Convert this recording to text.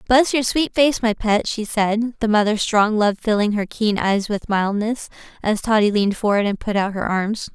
"Bless your sweet face, my pet," she said, the mother's strong love filling her keen eyes with mildness, as Toddy leaned forward and put out her arms.